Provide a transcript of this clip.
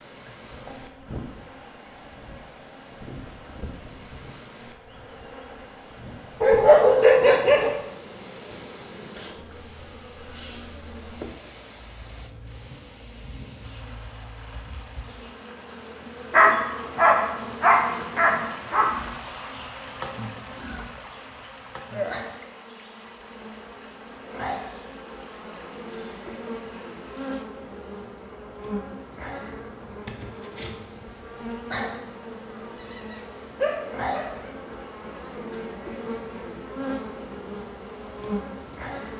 (no speech)